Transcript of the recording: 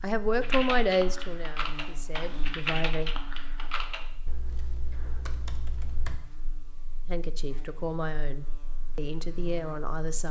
I have worked all my days till now, he said, reviving. Handkerchief to call my own into the air on either side.